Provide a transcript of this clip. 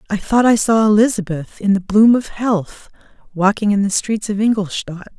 I thought I saw Elizabeth in the bloom of health, walking in the streets of Ingolstadt.